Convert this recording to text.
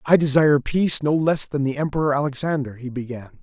"I desire peace no less than the Emperor Alexander," he began.